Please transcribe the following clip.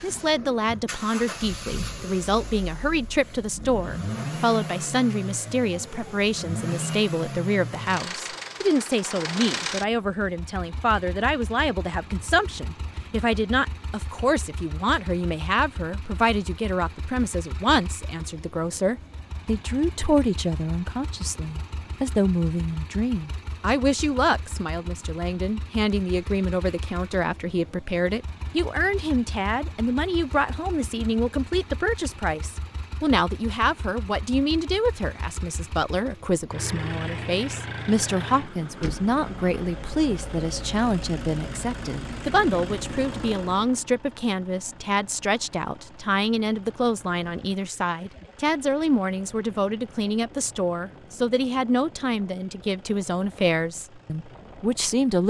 This led the lad to ponder deeply, the result being a hurried trip to the store, followed by sundry mysterious preparations in the stable at the rear of the house. He didn't say so to me, but I overheard him telling Father that I was liable to have consumption if I did not. "Of course, if you want her, you may have her, provided you get her off the premises at once," answered the grocer. They drew toward each other unconsciously, as though moving in a dream. "I wish you luck," smiled Mr. Langdon, handing the agreement over the counter after he had prepared it. "You earned him, Tad, and the money you brought home this evening will complete the purchase price." "Well, now that you have her, what do you mean to do with her?" asked Mrs. Butler, a quizzical smile on her face. Mr. Hopkins was not greatly pleased that his challenge had been accepted. The bundle, which proved to be a long strip of canvas, Tad stretched out, tying an end of the clothesline on either side. Tad's early mornings were devoted to cleaning up the store, so that he had no time then to give to his own affairs, which seemed a